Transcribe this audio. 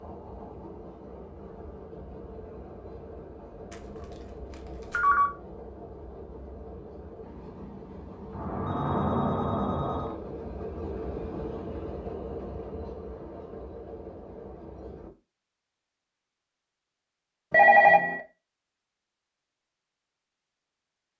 (no speech)